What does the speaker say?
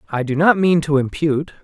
I do not mean to impute,